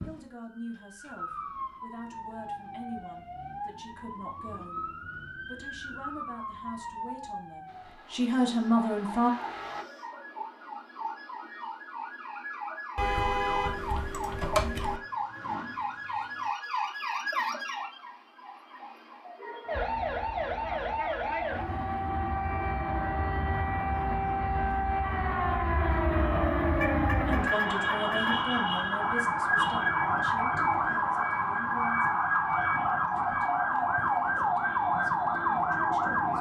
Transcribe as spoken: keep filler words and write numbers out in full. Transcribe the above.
Hildegard knew herself, without a word from anyone, that she could not go. But as she ran about the house to wait on them, she heard her mother and father.